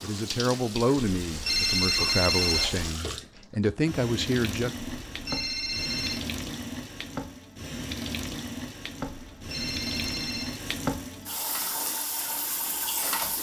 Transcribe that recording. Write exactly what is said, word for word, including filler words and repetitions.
It is a terrible blow to me, the commercial traveler was saying. And to think I was here just...